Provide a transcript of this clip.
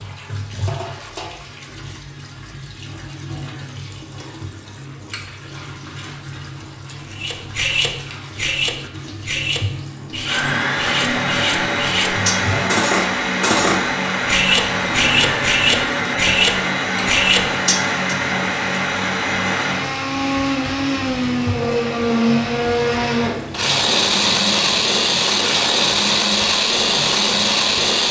(no speech)